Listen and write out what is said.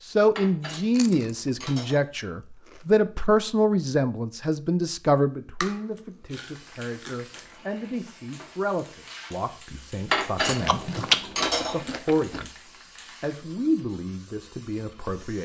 So ingenious is conjecture that a personal resemblance has been discovered between the fictitious character and the deceased relative. Walk to Saint Sacrament, the Horace, as we believe this to be an appropriate